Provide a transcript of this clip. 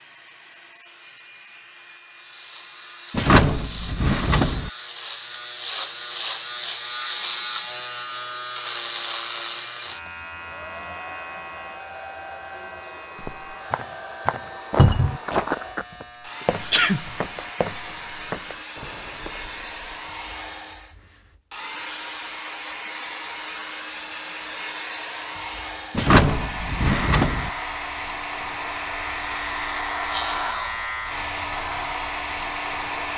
(no speech)